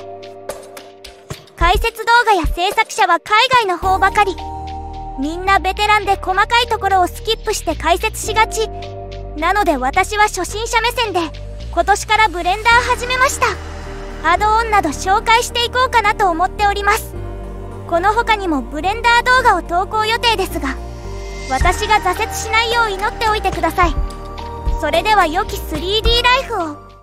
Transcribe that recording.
解説動画や制作者は海外の方ばかり。みんなベテランで細かいところをスキップして解説しがち。なので私は初心者目線で今年からブレンダー始めました。アドオンなど紹介していこうかなと思っております。この他にもブレンダー動画を投稿予定ですが、私が挫折しないよう祈っておいてください。それでは良き 3D ライフを。